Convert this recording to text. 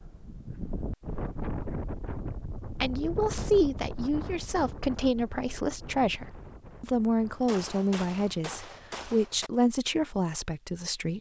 and you will see that you yourself contain a priceless treasure. Some of them were enclosed only by hedges, which lends a cheerful aspect to the street.